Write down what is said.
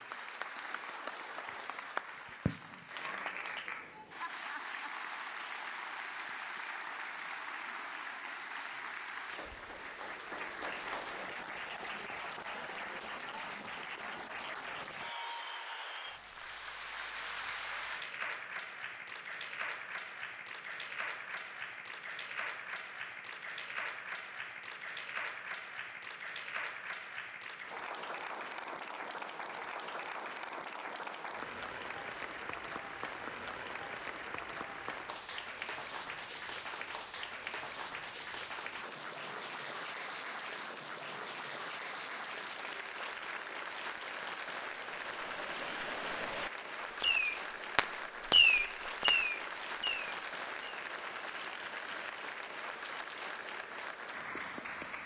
(no speech)